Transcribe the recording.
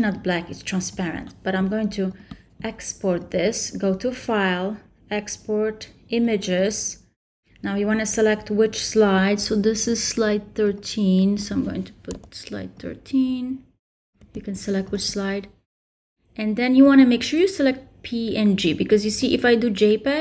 not black, it's transparent. But I'm going to export this. Go to File, Export Images. Now you want to select which slide. So this is slide 13. So I'm going to put slide 13. You can select which slide. And then you want to make sure you select PNG, because you see if I do JPEG,